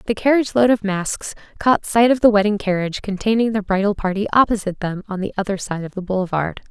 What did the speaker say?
The carriage load of masks caught sight of the wedding carriage containing the bridal party opposite them on the other side of the boulevard.